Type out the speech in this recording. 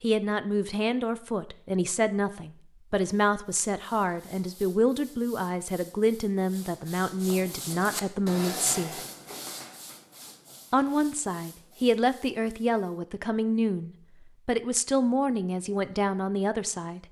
He had not moved hand or foot, and he said nothing, but his mouth was set hard, and his bewildered blue eyes had a glint in them that the mountaineer did not at the moment see. On one side, he had left the earth yellow with the coming noon, but it was still morning as he went down on the other side,